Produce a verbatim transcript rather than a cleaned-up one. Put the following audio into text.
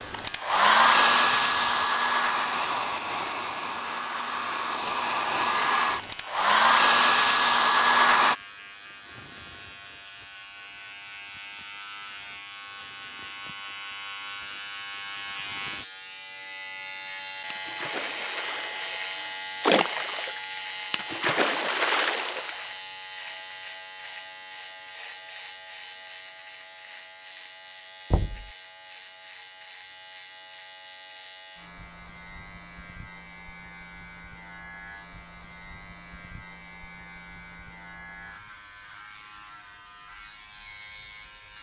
(no speech)